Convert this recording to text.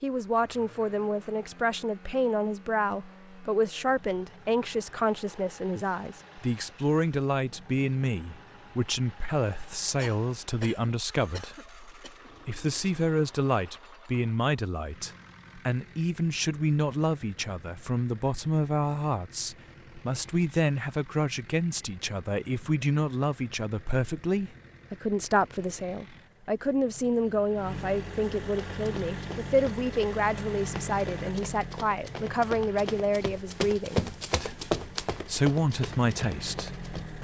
He was watching for them with an expression of pain on his brow, but with sharpened, anxious consciousness in his eyes. The exploring delight be in me, which impelleth sails to the undiscovered. If the seafarer's delight be in my delight, and even should we not love each other from the bottom of our hearts, must we then have a grudge against each other if we do not love each other perfectly? I couldn't stop for the sail. I couldn't have seen them going off. I think it would have killed me. The fit of weeping gradually subsided, and he sat quiet, recovering the regularity of his breathing. So wanteth my taste.